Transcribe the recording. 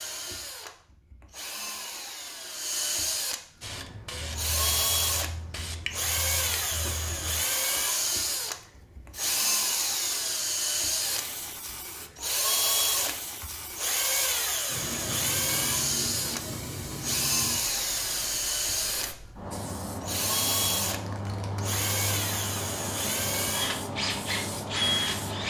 (no speech)